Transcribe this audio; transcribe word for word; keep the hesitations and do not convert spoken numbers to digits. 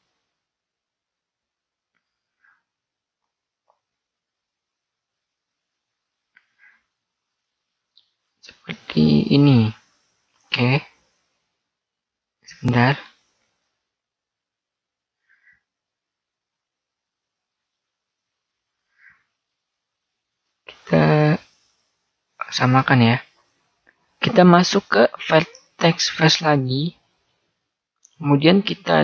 Seperti ini. Oke. Sebentar. Kita samakan ya. Kita masuk ke vertex fresh lagi. Kemudian kita